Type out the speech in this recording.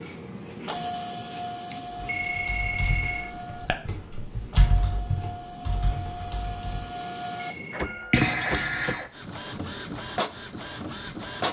(no speech)